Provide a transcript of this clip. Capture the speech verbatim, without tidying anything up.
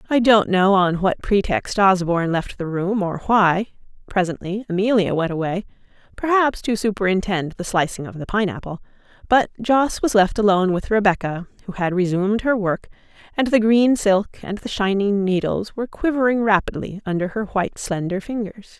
I don't know on what pretext Osborne left the room or why. Presently Amelia went away, perhaps to superintend the slicing of the pineapple, but Joss was left alone with Rebecca, who had resumed her work, and the green silk and the shining needles were quivering rapidly under her white slender fingers.